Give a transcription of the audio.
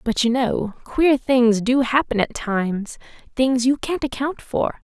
But you know, queer things do happen at times, things you can't account for.